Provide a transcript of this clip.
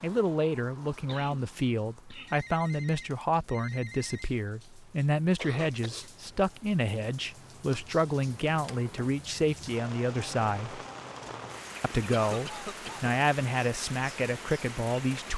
A little later, looking around the field, I found that Mr. Hawthorne had disappeared, and that Mr. Hedges, stuck in a hedge, was struggling gallantly to reach safety on the other side. Up to go. Now I haven't had a smack at a cricket ball these